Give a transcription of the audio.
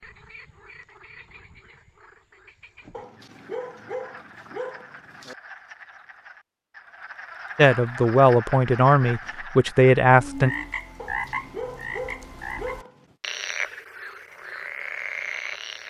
Instead of the well-appointed army which they had asked and